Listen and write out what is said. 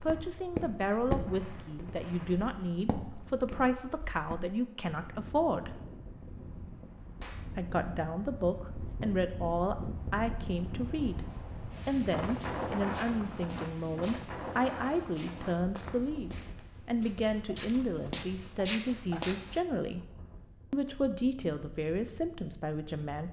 purchasing the barrel of whiskey that you do not need for the price of the cow that you cannot afford. I got down the book and read all I came to read, and then, in an unthinking moment, I idly turned the leaves, and began to indolently study diseases generally, in which were detailed the various symptoms by which a man